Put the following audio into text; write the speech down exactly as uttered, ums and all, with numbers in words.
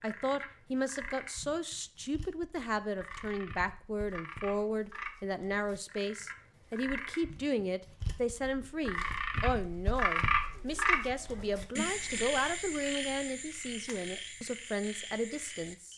I thought he must have got so stupid with the habit of turning backward and forward in that narrow space that he would keep doing it if they set him free. Oh no! Mister Guest will be obliged to go out of the room again if he sees you in it, as friends at a distance.